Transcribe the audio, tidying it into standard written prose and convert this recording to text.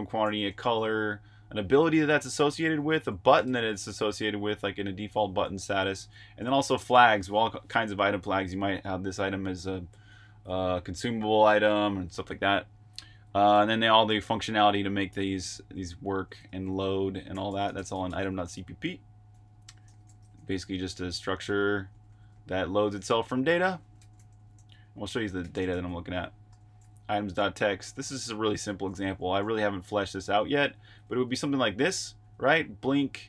quantity, a color, an ability that's associated with, a button that it's associated with, like in a default button status, and then also flags, all kinds of item flags. You might have this item as a consumable item and stuff like that. And then all the functionality to make these work and load and all that. That's all in item.cpp. Basically just a structure that loads itself from data. I'll show you the data that I'm looking at. Items.text. This is a really simple example. I really haven't fleshed this out yet, but it would be something like this, right? Blink